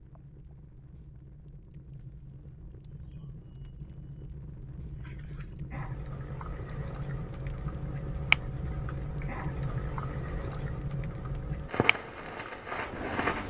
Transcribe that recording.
(no speech)